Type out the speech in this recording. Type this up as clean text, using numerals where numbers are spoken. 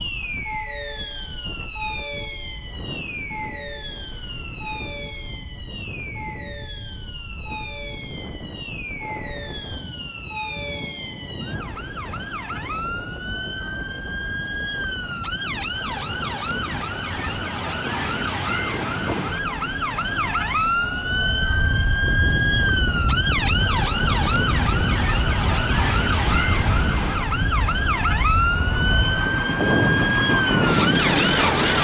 (no speech)